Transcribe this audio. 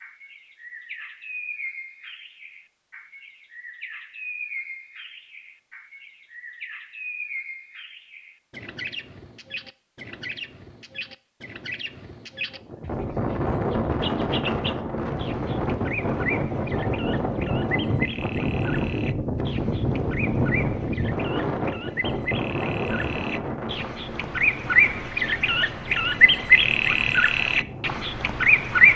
(no speech)